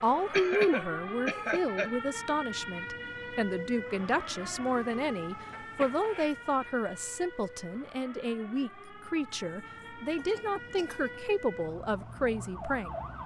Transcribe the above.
All who knew her were filled with astonishment, and the Duke and Duchess more than any, for though they thought her a simpleton and a weak creature, they did not think her capable of crazy prank.